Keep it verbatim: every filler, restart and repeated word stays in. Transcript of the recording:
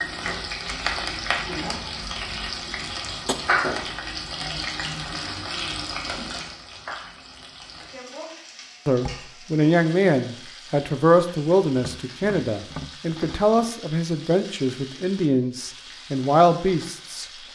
When a young man had traversed the wilderness to Canada and could tell us of his adventures with Indians and wild beasts,